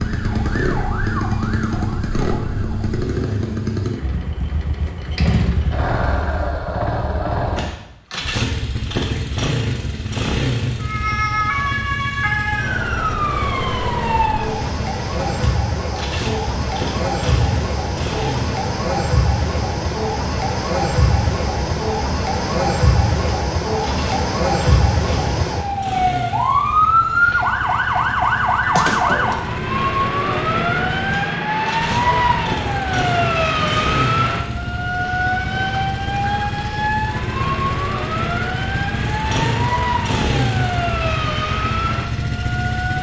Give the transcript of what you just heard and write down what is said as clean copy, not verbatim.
(no speech)